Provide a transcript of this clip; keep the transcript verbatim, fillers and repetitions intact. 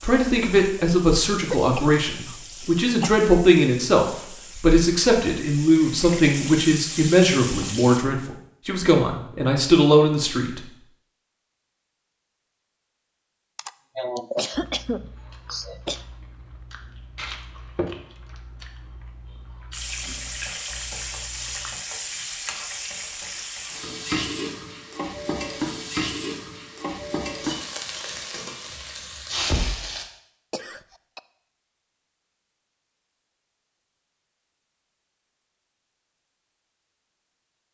Try to think of it as of a surgical operation, which is a dreadful thing in itself, but is accepted in lieu of something which is immeasurably more dreadful. She was gone, and I stood alone in the street.